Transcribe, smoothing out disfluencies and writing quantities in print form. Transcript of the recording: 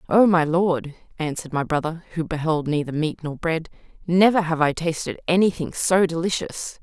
"O my lord," answered my brother, who beheld neither meat nor bread, "never have I tasted anything so delicious."